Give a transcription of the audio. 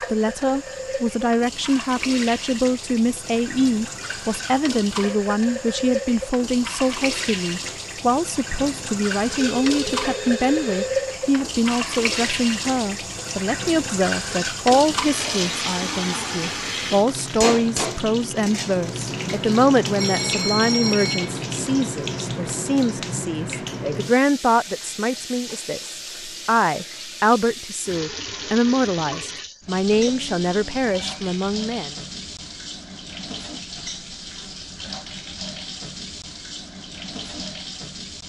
The letter, with the direction hardly legible to Miss A.E., was evidently the one which he had been folding so hastily. While supposed to be writing only to Captain Benwick, he had been also addressing her. But let me observe that all histories are against you, all stories, prose and verse. At the moment when that sublime emergence ceases, or seems to cease, the grand thought that smites me is this: I, Albert Tissu, am immortalized. My name shall never perish from among men.